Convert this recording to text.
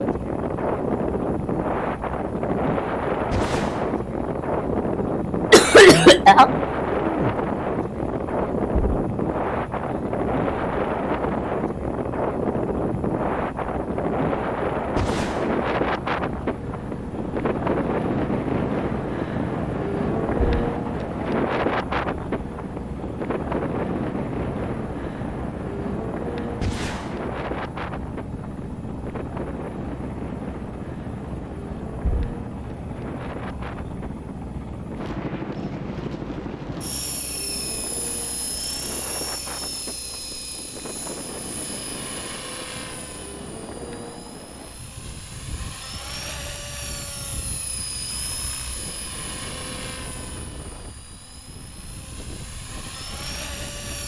(no speech)